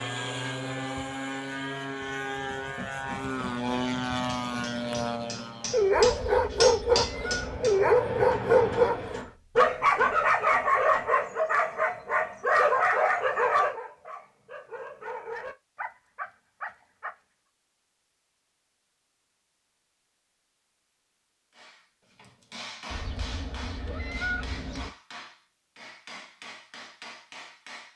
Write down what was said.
(no speech)